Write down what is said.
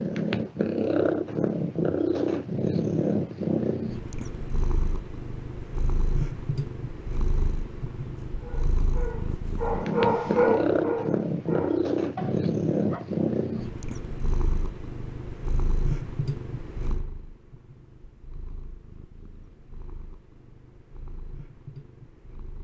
(no speech)